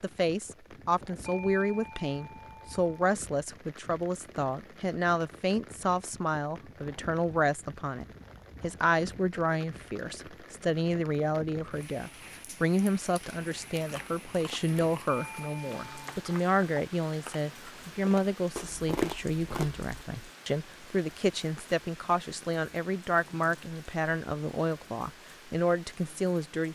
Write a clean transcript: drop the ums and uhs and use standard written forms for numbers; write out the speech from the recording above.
The face, often so weary with pain, so restless with troublous thought, had now the faint, soft smile of eternal rest upon it. His eyes were dry and fierce, studying the reality of her death, bringing himself to understand that her place should know her no more. But to Margaret he only said, "If your mother goes to sleep, be sure you come directly." Through the kitchen, stepping cautiously on every dark mark in the pattern of the oilcloth, in order to conceal his dirty